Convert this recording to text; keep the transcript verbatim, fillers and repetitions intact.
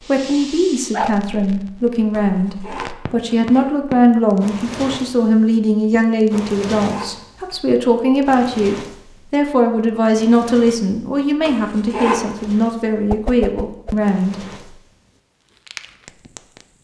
"Where can he be?" said Catherine, looking round. But she had not looked round long before she saw him leading a young lady to the dance. "Perhaps we are talking about you. Therefore I would advise you not to listen, or you may happen to hear something not very agreeable." Round.